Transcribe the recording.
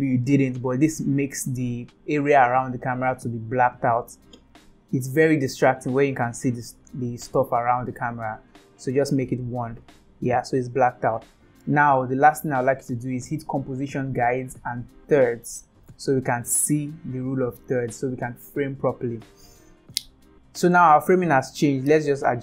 you didn't, but this makes the area around the camera to be blacked out. It's very distracting where you can see the stuff around the camera. So just make it 1. Yeah, so it's blacked out. Now the last thing I'd like you to do is hit composition guides and thirds, so we can see the rule of thirds, so we can frame properly. So now our framing has changed. Let's just adjust